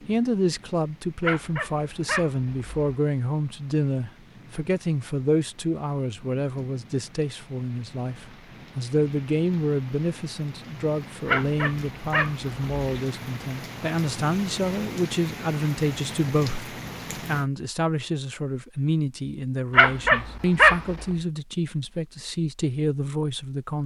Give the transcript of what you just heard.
He entered his club to play from 5 to 7 before going home to dinner, forgetting for those 2 hours whatever was distasteful in his life, as though the game were a beneficent drug for allaying the pangs of moral discontent. They understand each other, which is advantageous to both, and establishes a sort of amenity in their relations. The main faculties of the Chief Inspector cease to hear the voice of the